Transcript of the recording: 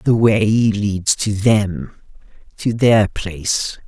the way leads to them, to their place.